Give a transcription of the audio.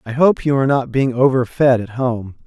I hope you are not being overfed at home.